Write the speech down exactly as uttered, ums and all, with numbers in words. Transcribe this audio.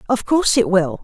Of course it will.